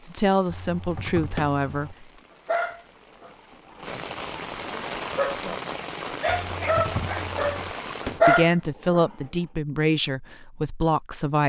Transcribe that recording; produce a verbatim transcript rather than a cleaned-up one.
To tell the simple truth, however, began to fill up the deep embrasure with blocks of ice.